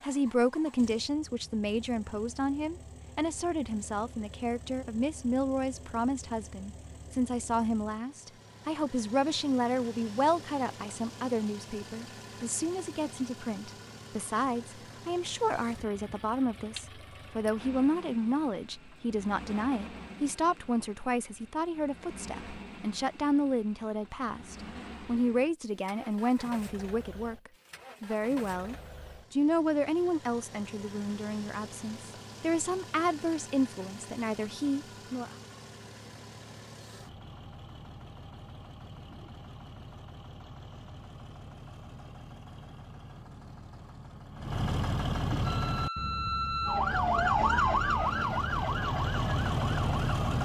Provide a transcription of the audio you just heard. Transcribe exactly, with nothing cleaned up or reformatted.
Has he broken the conditions which the Major imposed on him, and asserted himself in the character of Miss Milroy's promised husband? Since I saw him last, I hope his rubbishing letter will be well cut up by some other newspaper as soon as it gets into print. Besides, I am sure Arthur is at the bottom of this, for though he will not acknowledge, he does not deny it. He stopped once or twice as he thought he heard a footstep, and shut down the lid until it had passed, when he raised it again and went on with his wicked work. Very well. Do you know whether anyone else entered the room during your absence? There is some adverse influence that neither he nor...